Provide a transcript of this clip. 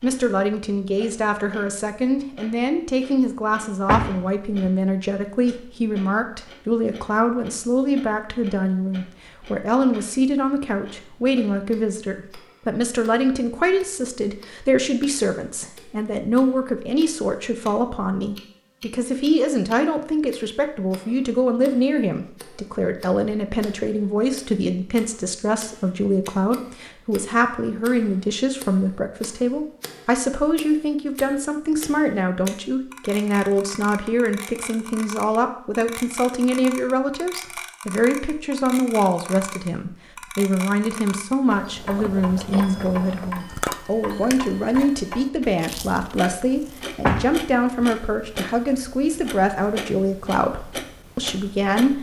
Mr. Luddington gazed after her a second, and then, taking his glasses off and wiping them energetically, he remarked, Julia Cloud went slowly back to the dining room, where Ellen was seated on the couch, waiting like a visitor. But Mr. Luddington quite insisted there should be servants, and that no work of any sort should fall upon me. Because if he isn't, I don't think it's respectable for you to go and live near him, declared Ellen in a penetrating voice, to the intense distress of Julia Cloud, who was happily hurrying the dishes from the breakfast table. I suppose you think you've done something smart now, don't you? Getting that old snob here and fixing things all up without consulting any of your relatives? The very pictures on the walls rested him. They reminded him so much of the rooms in his boyhood home. Oh, we're going to run you to beat the band, laughed Leslie, and jumped down from her perch to hug and squeeze the breath out of Julia Cloud. She began